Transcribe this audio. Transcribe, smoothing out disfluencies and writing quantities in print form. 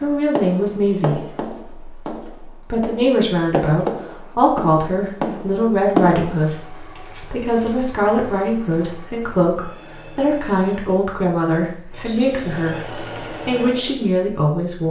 Her real name was Maisie, but the neighbors round about all called her Little Red Riding Hood, because of her scarlet riding hood and cloak that her kind old grandmother had made for her, and which she nearly always wore.